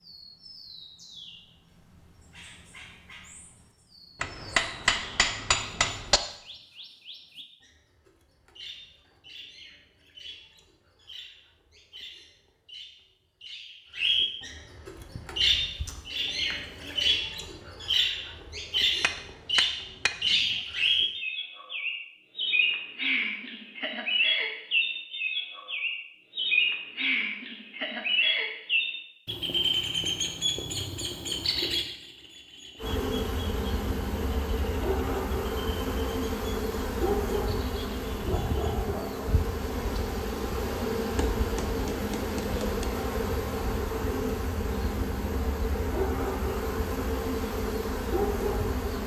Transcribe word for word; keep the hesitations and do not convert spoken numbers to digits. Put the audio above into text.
(no speech)